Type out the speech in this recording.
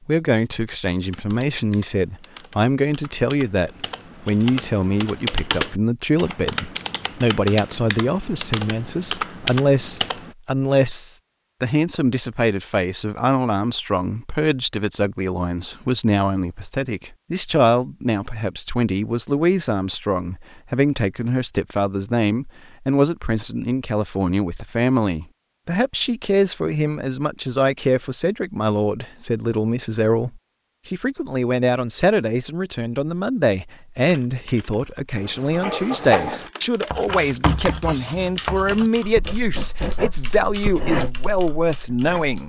We're going to exchange information, he said. I'm going to tell you that when you tell me what you picked up in the tulip bed. Nobody outside the office, said Mansus, unless... The handsome, dissipated face of Arnold Armstrong, purged of its ugly lines, was now only pathetic. This child, now perhaps 20, was Louise Armstrong, having taken her stepfather's name, and was at present in California with the family. Perhaps she cares for him as much as I care for Cedric, my lord, said little Mrs. Errol. She frequently went out on Saturdays and returned on the Monday, and, he thought, occasionally on Tuesdays. Should always be kept on hand for immediate use. Its value is well worth knowing.